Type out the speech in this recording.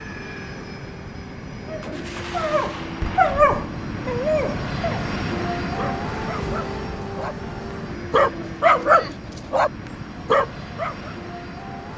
(no speech)